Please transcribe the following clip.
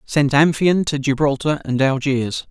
sent Amphion to Gibraltar and Algiers.